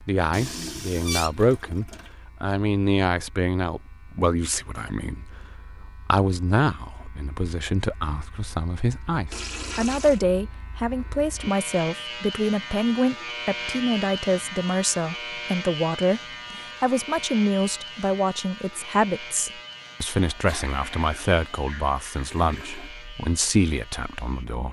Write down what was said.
The ice being now broken, I mean the ice being now, well, you see what I mean. I was now in a position to ask for some of his ice. Another day, having placed myself between a penguin Aptenodytes demersa and the water, I was much amused by watching its habits. I was finished dressing after my third cold bath since lunch, when Celia tapped on the door.